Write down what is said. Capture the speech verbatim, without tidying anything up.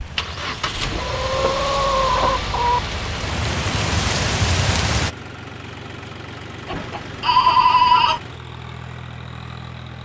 (no speech)